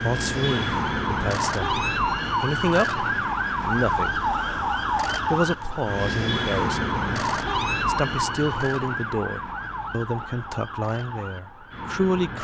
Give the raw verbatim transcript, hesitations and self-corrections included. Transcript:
All serene. We passed up. Anything up? Nothing. There was a pause in embarrassment. Stumpy still holding the door. Saw them Kentuck lying there, cruelly